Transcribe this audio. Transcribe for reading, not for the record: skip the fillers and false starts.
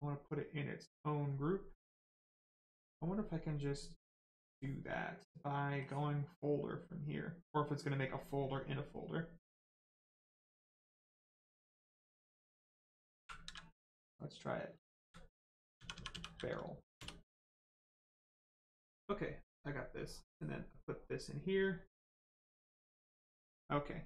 I want to put it in its own group. I wonder if I can just do that by going folder from here, or if it's going to make a folder in a folder. Let's try it. Barrel. Okay, I got this. And then put this in here. Okay,